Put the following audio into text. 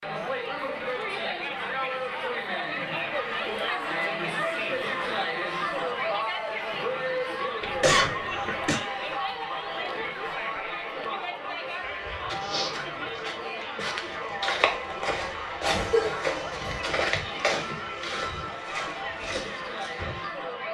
(no speech)